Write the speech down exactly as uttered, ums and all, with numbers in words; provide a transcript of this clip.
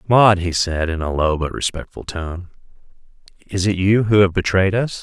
"Maud," he said in a low but respectful tone, "is it you who have betrayed us?"